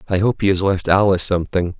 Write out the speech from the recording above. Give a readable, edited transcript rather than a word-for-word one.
I hope he has left Alice something.